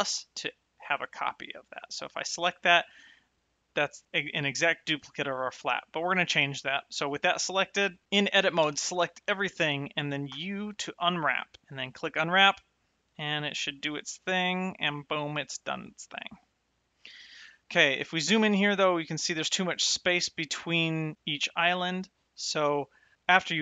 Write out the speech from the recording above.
us to have a copy of that. So if I select that, that's an exact duplicate of our flat, but we're going to change that. So with that selected, in edit mode, select everything and then U to unwrap, and then click unwrap, and it should do its thing, and boom, it's done its thing. Okay, if we zoom in here though, you can see there's too much space between each island. So after you